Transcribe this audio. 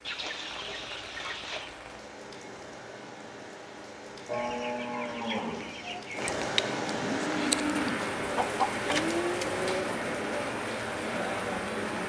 (no speech)